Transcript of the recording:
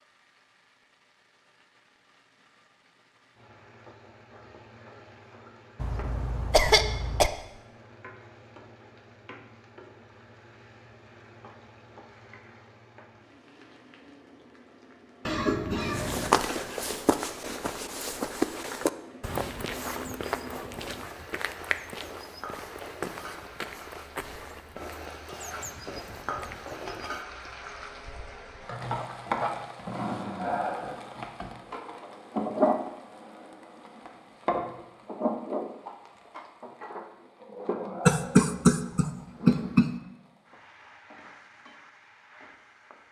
(no speech)